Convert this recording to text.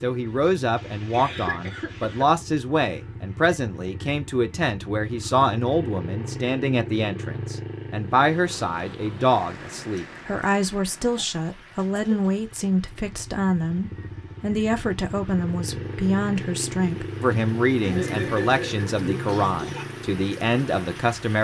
So he rose up and walked on, but lost his way, and presently came to a tent where he saw an old woman standing at the entrance, and by her side a dog asleep. Her eyes were still shut, a leaden weight seemed fixed on them, and the effort to open them was beyond her strength. For him readings and prolextions of the Quran, to the end of the customary